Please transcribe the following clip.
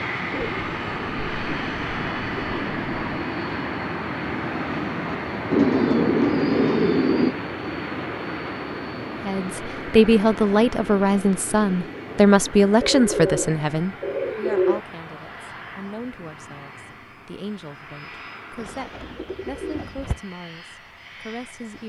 Heads, they beheld the light of a rising sun. There must be elections for this in heaven. We are all candidates, unknown to ourselves. The angels vote. Cosette, nestling close to Marius, caressed his ear.